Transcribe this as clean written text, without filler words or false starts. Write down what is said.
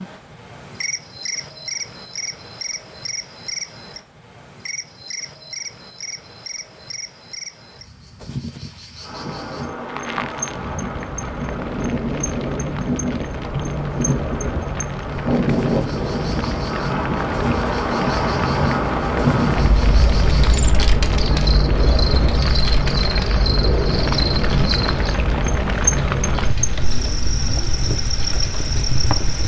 (no speech)